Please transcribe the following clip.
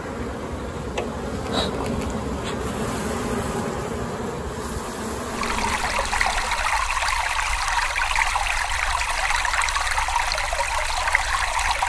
(no speech)